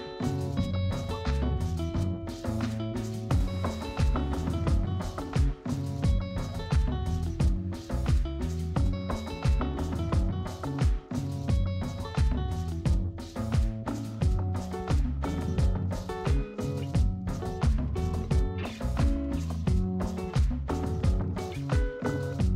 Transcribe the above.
(no speech)